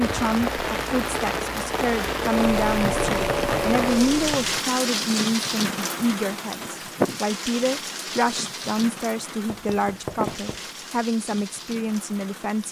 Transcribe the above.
The tramp of footsteps was heard coming down the street, and every window was crowded in an instant with eager heads, while Peter rushed downstairs to hit the large copper, having some experience in the defense